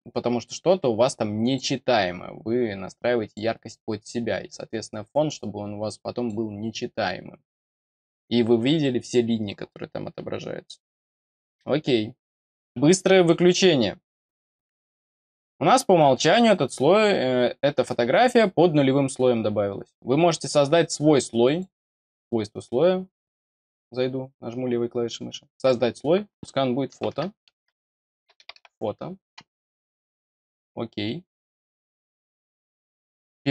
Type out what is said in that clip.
потому что что-то у вас там нечитаемое. Вы настраиваете яркость под себя, и, соответственно, фон, чтобы он у вас потом был нечитаемым. И вы видели все линии, которые там отображаются. Окей. Быстрое выключение. У нас по умолчанию этот слой, эта фотография под нулевым слоем добавилась. Вы можете создать свой слой. Свойства слоя. Зайду, нажму левой клавишей мыши. Создать слой. Пускай он будет фото. Фото. Окей.